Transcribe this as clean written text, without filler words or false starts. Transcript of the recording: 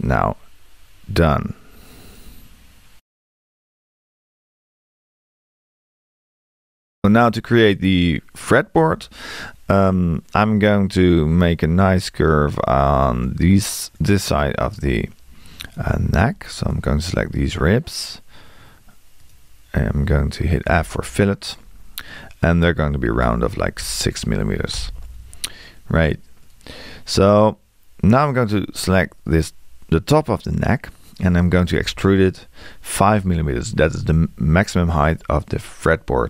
Now, done. So now to create the fretboard, I'm going to make a nice curve on this side of the neck. So I'm going to select these ribs. I'm going to hit F for fillet, and they're going to be round of like 6 millimeters. Right. So now I'm going to select the top of the neck, and I'm going to extrude it 5 millimeters. That is the maximum height of the fretboard